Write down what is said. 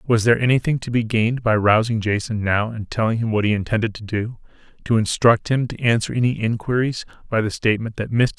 Was there anything to be gained by rousing Jason now and telling him what he intended to do? To instruct him to answer any inquiries by the statement that Miss